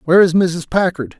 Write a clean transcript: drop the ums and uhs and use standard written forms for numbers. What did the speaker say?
Where is Mrs. Packard?